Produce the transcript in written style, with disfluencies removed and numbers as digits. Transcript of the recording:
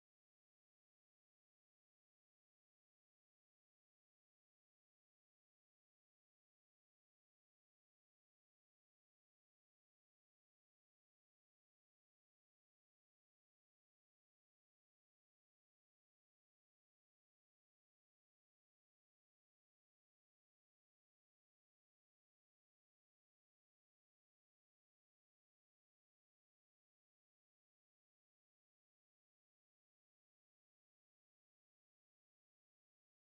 (no speech)